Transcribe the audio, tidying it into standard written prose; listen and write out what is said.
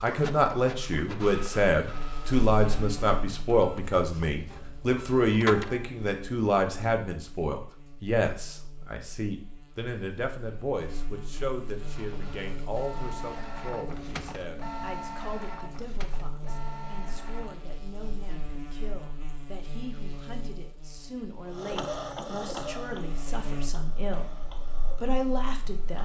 I could not let you, who had said, 2 lives must not be spoiled because of me, live through a year thinking that 2 lives had been spoiled. Yes, I see. Then in a definite voice, which showed that she had regained all of her self-control, she said, I'd called it the devil fox, and swore that no man could kill, that he who hunted it soon or late must surely suffer some ill. But I laughed at them,